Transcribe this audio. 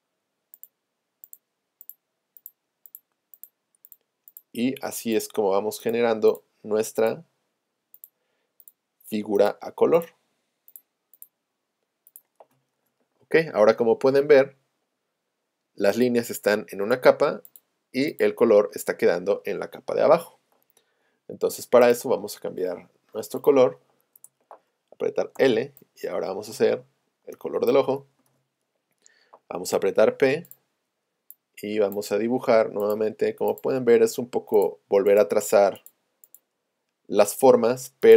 Y así es como vamos generando nuestra figura a color. Ok, ahora como pueden ver, las líneas están en una capa y el color está quedando en la capa de abajo. Entonces para eso vamos a cambiar nuestro color, apretar L y ahora vamos a hacer el color del ojo. Vamos a apretar P y vamos a dibujar nuevamente. Como pueden ver, es un poco volver a trazar las formas, pero